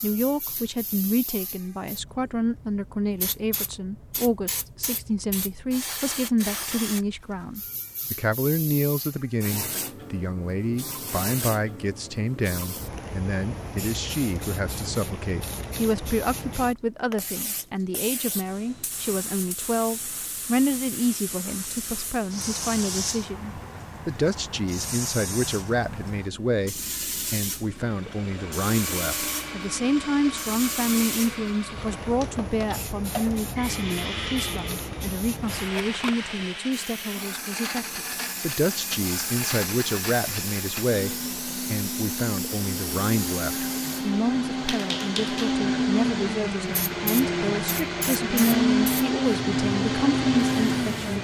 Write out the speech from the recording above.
New York, which had been retaken by a squadron under Cornelis Evertsen, August 1673, was given back to the English crown. The cavalier kneels at the beginning, the young lady by and by gets tamed down, and then it is she who has to supplicate. He was preoccupied with other things, and the age of Mary, she was only 12, rendered it easy for him to postpone his final decision. The Dutch cheese inside which a rat had made his way, and we found only the rind left. At the same time, strong family influence was brought to bear upon Henry Casimir of Friesland, and a reconciliation between the two stadtholders was effected. The Dutch cheese inside which a rat had made his way, and we found only the rind left. In moments of peril and difficulty, he never deserted him, and, though a strict disciplinarian, he always retained the confidence and affection